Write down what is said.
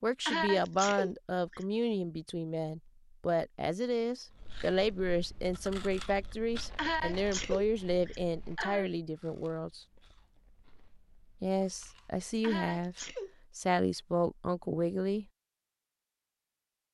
Work should be a bond of communion between men. But as it is, the laborers in some great factories and their employers live in entirely different worlds. Yes, I see you have, sadly spoke Uncle Wiggily.